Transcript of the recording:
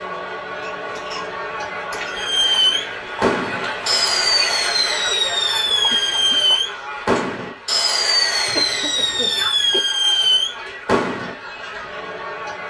(no speech)